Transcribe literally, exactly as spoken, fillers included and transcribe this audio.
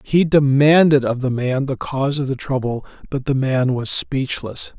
He demanded of the man the cause of the trouble, but the man was speechless.